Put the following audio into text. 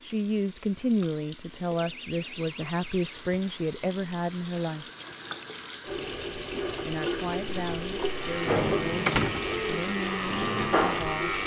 She used continually to tell us this was the happiest spring she had ever had in her life. In our quiet valley there was no rain, no moon, no ball,